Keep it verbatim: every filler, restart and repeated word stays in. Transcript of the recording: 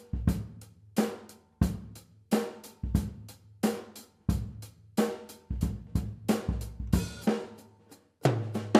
(no speech)